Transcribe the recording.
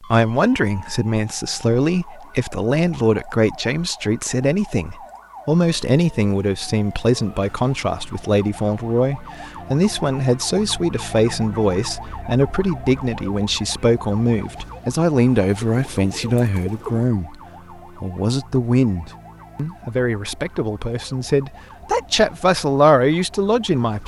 "I am wondering," said Mansus slowly, "if the landlord at Great James Street said anything." Almost anything would have seemed pleasant by contrast with Lady Fauntleroy, and this one had so sweet a face and voice, and a pretty dignity when she spoke or moved. As I leaned over, I fancied I heard a groan. Or was it the wind? A very respectable person said, "That chap Vassalaro used to lodge in my